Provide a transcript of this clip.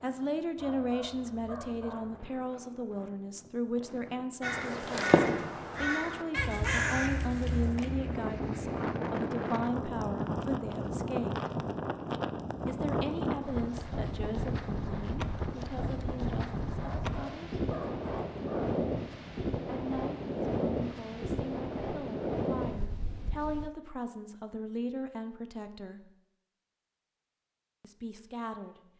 As later generations meditated on the perils of the wilderness through which their ancestors passed, they naturally felt that only under the immediate guidance of a divine power could they have escaped. Is there any evidence that Joseph complained because of the injustice of his brothers? At night, these broken coals seemed like a pillar of fire, telling of the presence of their leader and protector. Be scattered,